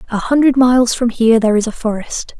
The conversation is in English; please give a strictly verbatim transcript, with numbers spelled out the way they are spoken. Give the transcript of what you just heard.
A hundred miles from here there is a forest.